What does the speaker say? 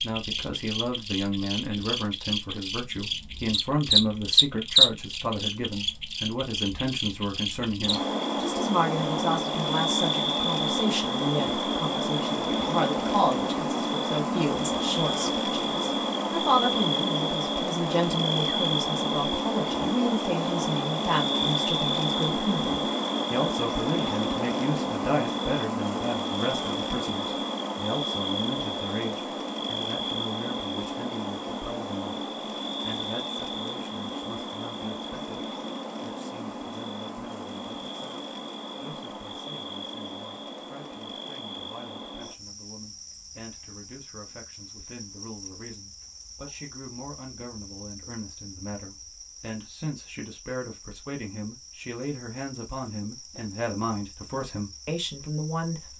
Now because he loved the young man and reverenced him for his virtue, he informed him of the secret charge his father had given, and what his intentions were concerning him. Just as Margaret had exhausted her last subject of conversation, and yet conversation we can hardly call it, which consists of so few and such short speeches, her father permitted her, with his pleasant gentlemanly courteousness of apology, reinstate his name and family in Mr. Lincoln's good opinion. He also permitted him to make use of a diet better than that of the rest of the prisoners. He also lamented their age, and that familiarity which envy would deprive them of, and that separation which must now be expected, which seemed to them no better than death itself. Joseph, by saying this and more, tried to restrain the violent passion of the woman, and to reduce her affections within the rules of reason. But she grew more ungovernable and earnest in the matter, and since she despaired of persuading him, she laid her hands upon him, and had a mind to force him. From the one